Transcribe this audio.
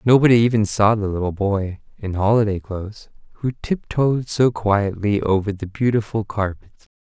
Nobody even saw the little boy, in holiday clothes, who tiptoed so quietly over the beautiful carpets.